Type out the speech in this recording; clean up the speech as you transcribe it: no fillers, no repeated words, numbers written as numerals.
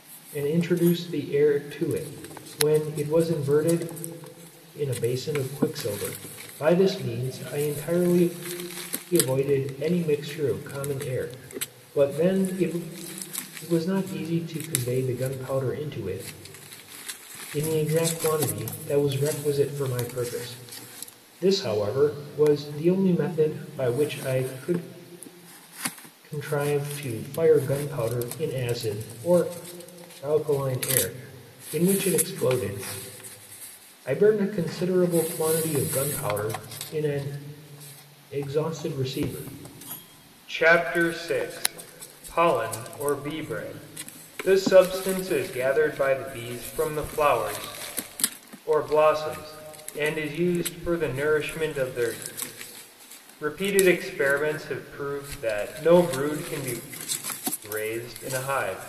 and introduced the air to it, when it was inverted in a basin of quicksilver. By this means I entirely avoided any mixture of common air, but then it was not easy to convey the gunpowder into it in the exact quantity that was requisite for my purpose. This, however, was the only method by which I could contrive to fire gunpowder in acid or alkaline air, in which it exploded. I burned a considerable quantity of gunpowder in an exhausted receiver. Chapter 6. Pollen, or bee bread. This substance is gathered by the bees from the flowers, or blossoms, and is used for the nourishment of their young. Repeated experiments have proved that no brood can be raised in a hive